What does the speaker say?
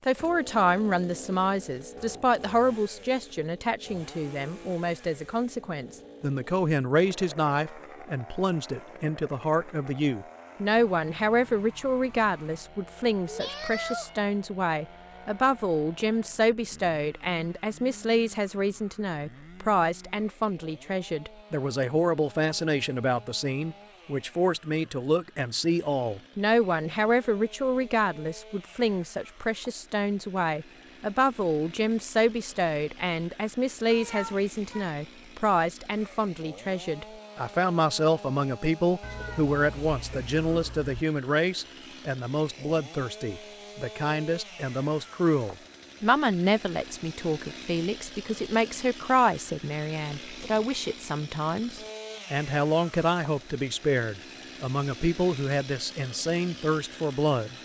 They for a time run the surmises, despite the horrible suggestion attaching to them almost as a consequence. Then the Kohen raised his knife and plunged it into the heart of the youth. No one, however rich or regardless, would fling such precious stones away, above all gems so bestowed and, as Miss Lees has reason to know, prized and fondly treasured. There was a horrible fascination about the scene, which forced me to look and see all. No one, however rich or regardless, would fling such precious stones away, above all gems so bestowed and, as Miss Lees has reason to know, prized and fondly treasured. I found myself among a people who were at once the gentlest of the human race and the most bloodthirsty, the kindest and the most cruel. "Mamma never lets me talk of Felix because it makes her cry," said Marianne, "but I wish it sometimes." And how long could I hope to be spared among a people who had this insane thirst for blood?